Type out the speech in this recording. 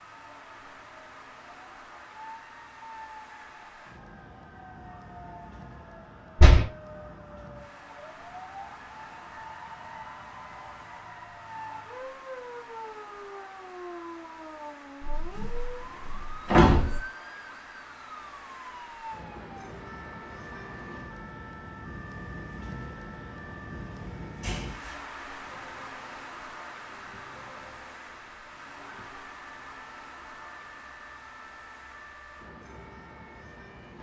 (no speech)